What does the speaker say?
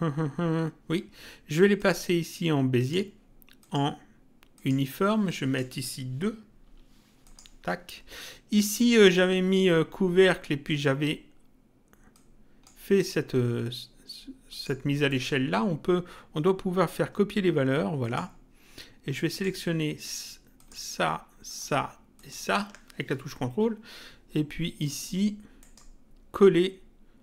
Oui, je vais les passer ici en Bézier, en uniforme. Je vais mettre ici 2. Tac. Ici, j'avais mis couvercle et puis j'avais fait cette mise à l'échelle là. On doit pouvoir faire copier les valeurs, voilà. Et je vais sélectionner ça, ça et ça avec la touche CTRL. Et puis ici, coller